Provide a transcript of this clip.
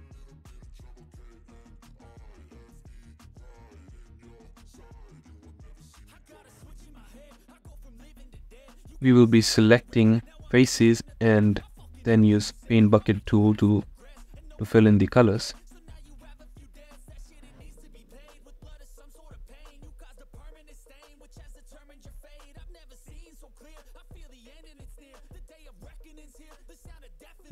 little bit of trouble, K-N-I-F-E, right in your side. You will never see me. I got a switch in my head. I go from living to dead. We will be selecting faces and then use paint bucket tool to fill in the colors.